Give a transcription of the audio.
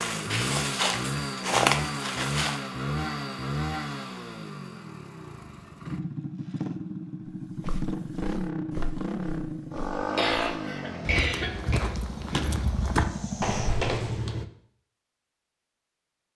(no speech)